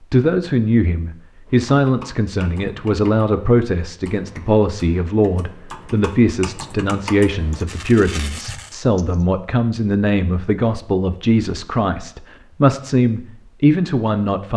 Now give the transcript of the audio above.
To those who knew him, his silence concerning it was a louder protest against the policy of Laud than the fiercest denunciations of the Puritans. Seldom what comes in the name of the gospel of Jesus Christ must seem, even to one not